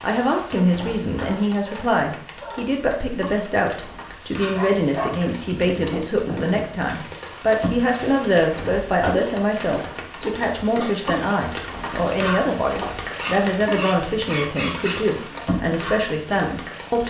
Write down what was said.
I have asked him his reason, and he has replied. He did but pick the best out, to be in readiness against he baited his hook for the next time. But he has been observed, both by others and myself, to catch more fish than I, or any other body, that has ever gone fishing with him, could do, and especially salmons.